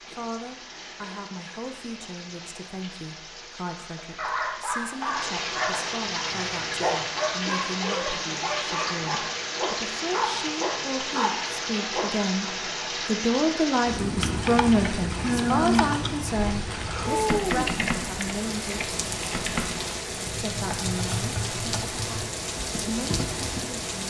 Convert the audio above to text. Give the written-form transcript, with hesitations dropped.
Father, I have my whole future in which to thank you, cried Frederick, seizing the check his father held out to him and making rapidly for the door. But before she or he could speak again, the door of the library was thrown open. As far as I am concerned, Mr. Bretton has no intention, said that young man.